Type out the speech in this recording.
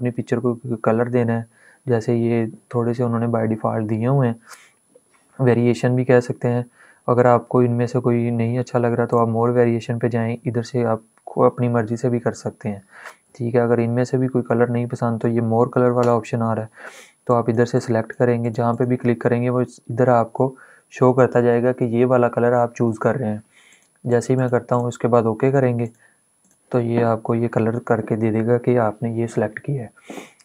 अपनी पिक्चर को कलर देना है, जैसे ये थोड़े से उन्होंने बाय डिफ़ॉल्ट दिए हुए हैं। वेरिएशन भी कह सकते हैं। अगर आपको इनमें से कोई नहीं अच्छा लग रहा तो आप मोर वेरिएशन पे जाएं, इधर से आपको अपनी मर्ज़ी से भी कर सकते हैं, ठीक है। अगर इनमें से भी कोई कलर नहीं पसंद तो ये मोर कलर वाला ऑप्शन आ रहा है, तो आप इधर से सिलेक्ट करेंगे, जहाँ पे भी क्लिक करेंगे वो इधर आपको शो करता जाएगा कि ये वाला कलर आप चूज़ कर रहे हैं। जैसे ही मैं करता हूँ उसके बाद ओके करेंगे तो ये आपको ये कलर करके दे देगा कि आपने ये सिलेक्ट किया है।